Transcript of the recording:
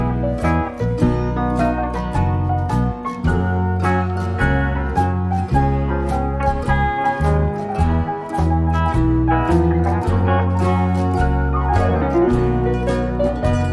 (no speech)